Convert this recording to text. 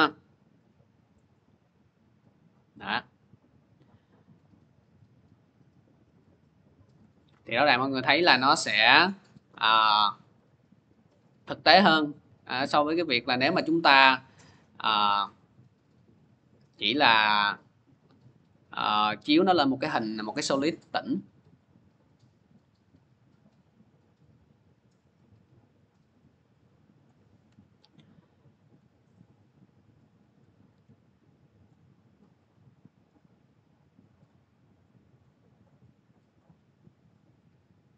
Đó. Thì rõ ràng mọi người thấy là nó sẽ thực tế hơn so với cái việc là nếu mà chúng ta chỉ là chiếu nó lên một cái hình, một cái solid tĩnh.